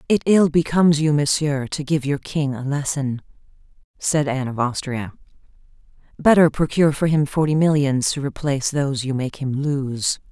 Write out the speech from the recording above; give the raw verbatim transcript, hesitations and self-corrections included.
"It ill becomes you, monsieur, to give your king a lesson," said Anne of Austria. "Better procure for him forty millions to replace those you make him lose."